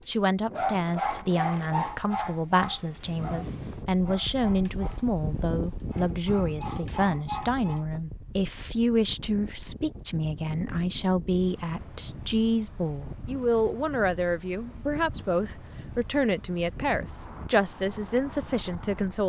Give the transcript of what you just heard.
She went upstairs to the young man's comfortable bachelor's chambers, and was shown into a small though luxuriously furnished dining room. "If you wish to speak to me again, I shall be at G.'s ball." "You will, one or other of you, perhaps both, return it to me at Paris. Justice is insufficient to console